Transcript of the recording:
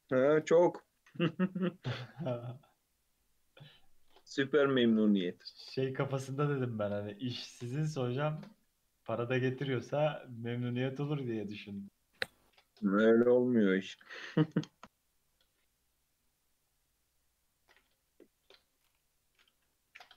Çok. Süper memnuniyet. Şey kafasında dedim ben, hani iş sizinse hocam, para da getiriyorsa memnuniyet olur diye düşündüm. Öyle olmuyor iş.